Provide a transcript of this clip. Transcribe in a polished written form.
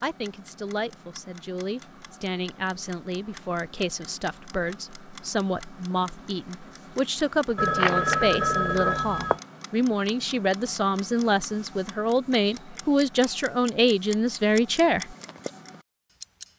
"I think it's delightful," said Julie, standing absently before a case of stuffed birds, somewhat moth-eaten, which took up a good deal of space in the little hall. Every morning she read the Psalms in lessons with her old maid, who was just her own age in this very chair.